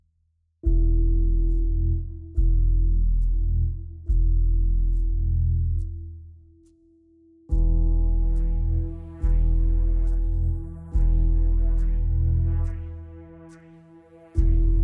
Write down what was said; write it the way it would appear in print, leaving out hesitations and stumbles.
(no speech)